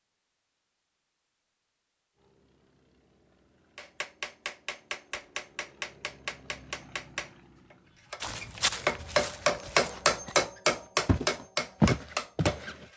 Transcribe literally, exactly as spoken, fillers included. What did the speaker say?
(no speech)